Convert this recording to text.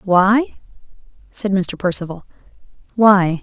"Why?" said Mr. Percival. "Why,